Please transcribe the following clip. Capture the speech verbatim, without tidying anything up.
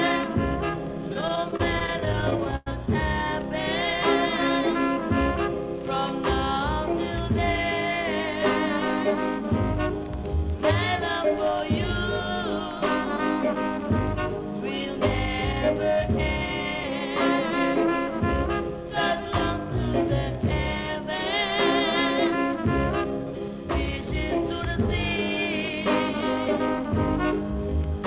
(no speech)